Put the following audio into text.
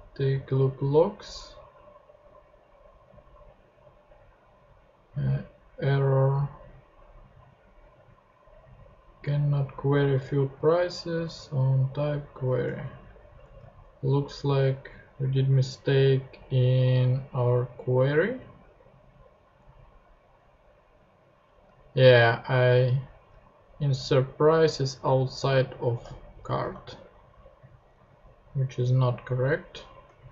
take a look logs, error, cannot query field prices on type query. Looks like we did mistake in our query. Yeah, I insert prices outside of cart, which is not correct.